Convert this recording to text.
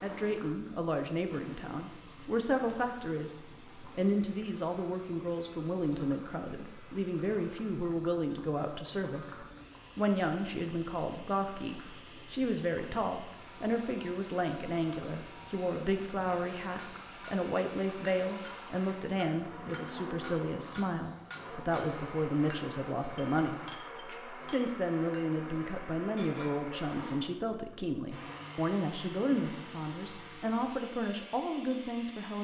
At Drayton, a large neighboring town, were several factories, and into these all the working girls from Willington had crowded, leaving very few who were willing to go out to service. When young, she had been called gawky. She was very tall, and her figure was lank and angular. She wore a big flowery hat and a white lace veil, and looked at Anne with a supercilious smile, but that was before the Mitchells had lost their money. Since then, Lillian had been cut by many of her old chums, and she felt it keenly. Morning, I should go to Mrs. Saunders and offer to furnish all the good things for Helen